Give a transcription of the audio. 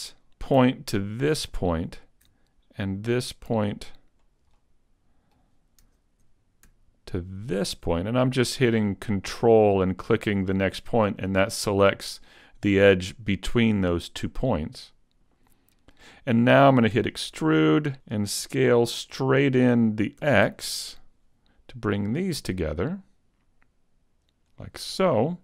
point to this point, and this point to this point, and I'm just hitting Control and clicking the next point, and that selects the edge between those 2 points. And now I'm going to hit Extrude and scale straight in the X to bring these together, like so.